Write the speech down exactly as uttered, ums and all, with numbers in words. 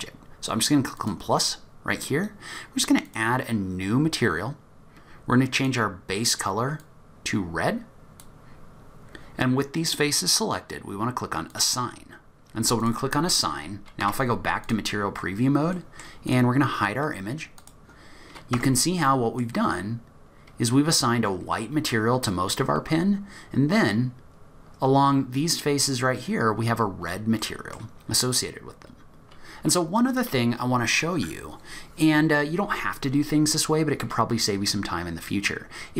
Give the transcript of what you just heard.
So I'm just going to click on plus right here. We're just going to add a new material. We're going to change our base color to red. And with these faces selected, we want to click on Assign. And so when we click on Assign, now if I go back to Material Preview mode, and we're going to hide our image, you can see how what we've done is we've assigned a white material to most of our pin, and then along these faces right here, we have a red material associated with them. And so one other thing I want to show you, and uh, you don't have to do things this way, but it could probably save you some time in the future,